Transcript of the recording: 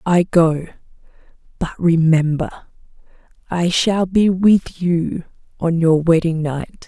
I go, but remember, I shall be with you on your wedding night.